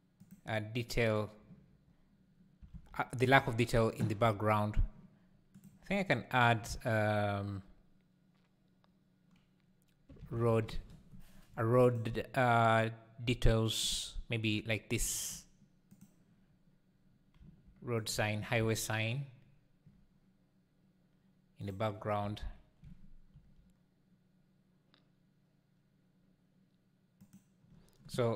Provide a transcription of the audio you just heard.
detail, the lack of detail in the background. I think I can add road details, maybe like this road sign, highway sign in the background. So